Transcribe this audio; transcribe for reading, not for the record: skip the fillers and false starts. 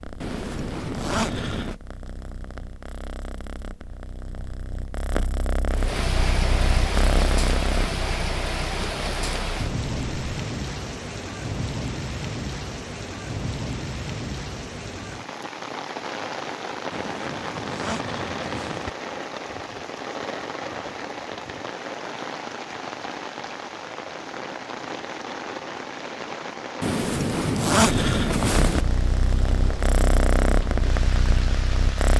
(no speech)